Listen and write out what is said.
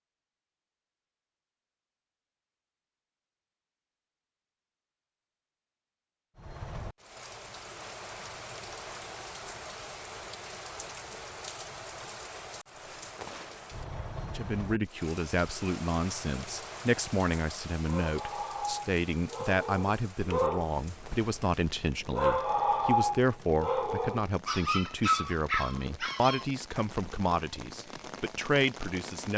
which had been ridiculed as absolute nonsense. Next morning I sent him a note, stating that I might have been in the wrong, but it was not intentionally. He was therefore, I could not help thinking, too severe upon me. Commodities come from commodities, but trade produces no